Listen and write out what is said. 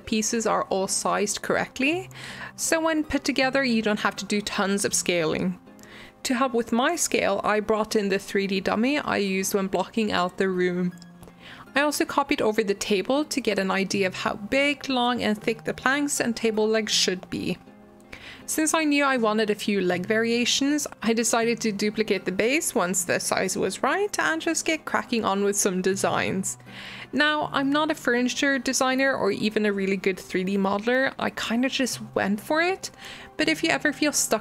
pieces are all sized correctly, so when put together you don't have to do tons of scaling. To help with my scale, I brought in the 3D dummy I used when blocking out the room. I also copied over the table to get an idea of how big, long and thick the planks and table legs should be. Since I knew I wanted a few leg variations, I decided to duplicate the base once the size was right and just get cracking on with some designs. Now, I'm not a furniture designer or even a really good 3D modeler, I kind of just went for it, but if you ever feel stuck